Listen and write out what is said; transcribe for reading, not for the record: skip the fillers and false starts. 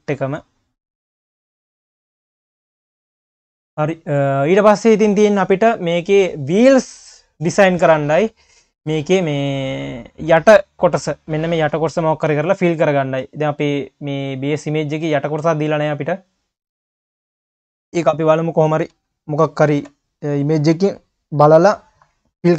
එකම හරි ඊට පස්සේ ඉතින් තියෙන අපිට මේකේ wheels design කරන්නයි මේකේ මේ යට කොටස මෙන්න මේ යට කොටස මොකක් හරි කරලා fill කරගන්නයි දැන් අපි මේ base image එකේ යට කොටසක් දීලා නැහැ අපිට ඒක අපි බලමු කොහොම හරි මොකක් හරි image එකකින් බලලා fill